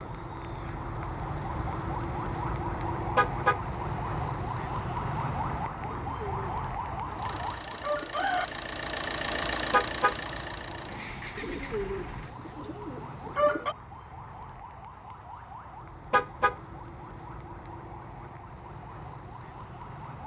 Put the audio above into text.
(no speech)